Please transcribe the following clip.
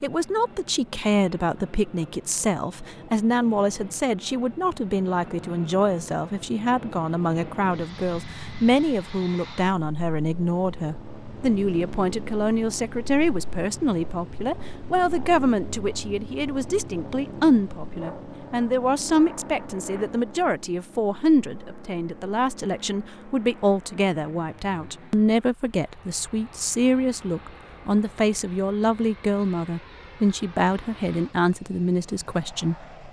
It was not that she cared about the picnic itself. As Nan Wallace had said, she would not have been likely to enjoy herself if she had gone among a crowd of girls, many of whom looked down on her and ignored her. The newly appointed colonial secretary was personally popular, while the government to which he adhered was distinctly unpopular, and there was some expectancy that the majority of 400 obtained at the last election would be altogether wiped out. Never forget the sweet, serious look on the face of your lovely girl mother when she bowed her head in answer to the minister's question.